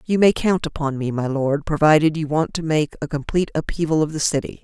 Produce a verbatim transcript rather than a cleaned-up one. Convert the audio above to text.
You may count upon me, my lord, provided you want to make a complete upheaval of the city.